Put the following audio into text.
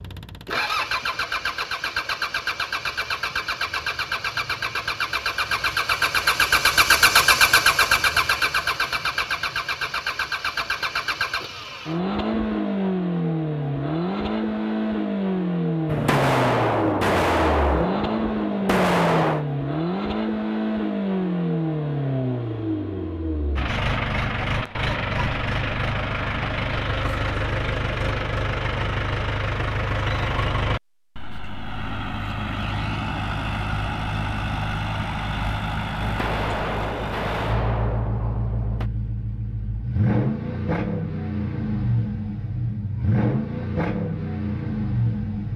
(no speech)